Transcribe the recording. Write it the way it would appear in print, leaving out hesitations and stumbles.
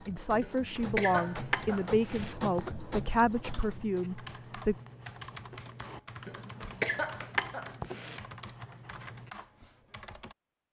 In Cypher she belonged, in the bacon smoke, the cabbage perfume, the...